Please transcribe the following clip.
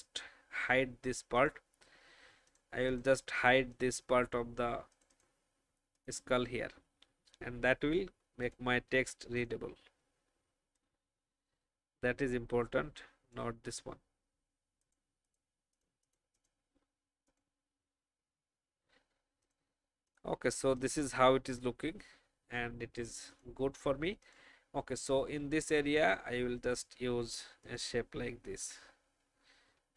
hide this part. I will just hide this part of the skull here, and that will make my text readable. That is important, not this one. Okay, so this is how it is looking, and it is good for me. Okay, so in this area I will just use a shape like this.